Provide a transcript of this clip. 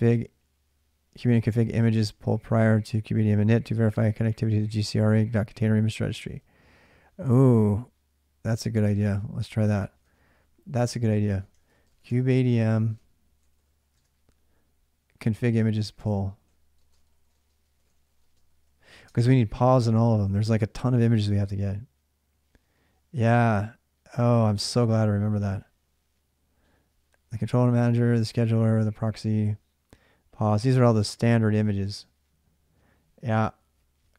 big Kubernetes config images pull prior to Kubernetes init to verify connectivity to GCRA.container image registry. Oh, that's a good idea. Let's try that. That's a good idea. kubeadm config images pull. Because we need pause in all of them. There's like a ton of images we have to get. Yeah. Oh, I'm so glad I remember that. The controller manager, the scheduler, the proxy, pause. These are all the standard images. Yeah.